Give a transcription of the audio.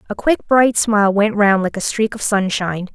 A quick bright smile went round like a streak of sunshine.